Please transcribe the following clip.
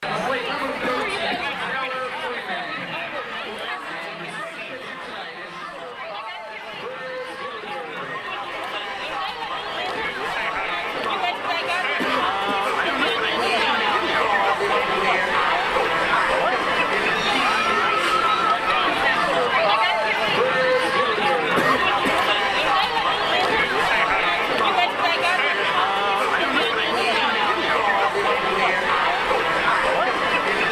(no speech)